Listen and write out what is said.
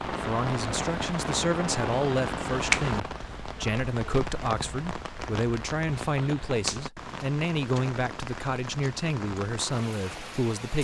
Following his instructions, the servants had all left first thing. Janet and the cook to Oxford, where they would try and find new places, and Nanny going back to the cottage near Tangley where her son lived, who was the pig